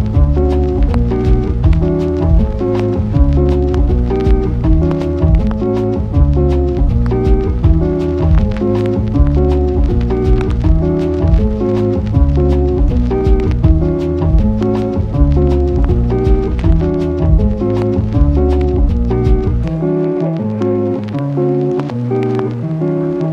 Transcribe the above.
(no speech)